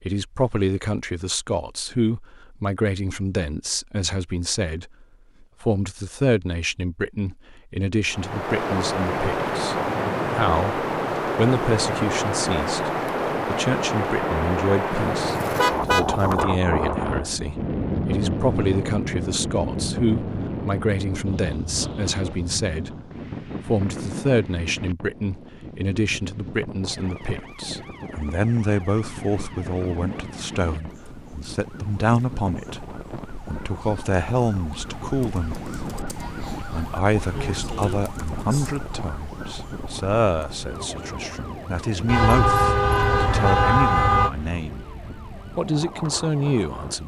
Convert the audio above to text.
It is properly the country of the Scots, who, migrating from thence, as has been said, formed the third nation in Britain, in addition to the Britons and the Picts. How, when the persecution ceased, the Church in Britain enjoyed peace till the time of the Arian heresy. It is properly the country of the Scots, who, migrating from thence, as has been said, formed the third nation in Britain, in addition to the Britons and the Picts. And then they both forthwithal went to the stone, and set them down upon it, and took off their helms to cool them, and either kissed other 100 times. Sir, said Sir Tristram, that is me loath to tell any man my name. What does it concern you? Answered